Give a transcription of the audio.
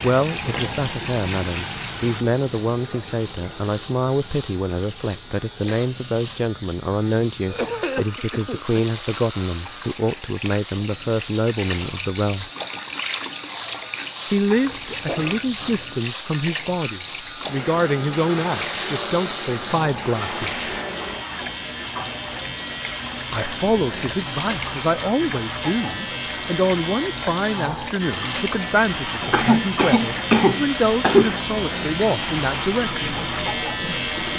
Well, it was that affair, madam. These men are the ones who saved her, and I smile with pity when I reflect that if the names of those gentlemen are unknown to you, it is because the Queen has forgotten them, who ought to have made them the first noblemen of the realm. He lived at a little distance from his body, regarding his own acts with doubtful side-glasses. I followed his advice, as I always do, and on one fine afternoon took advantage of the pleasant weather to indulge in a solitary walk in that direction.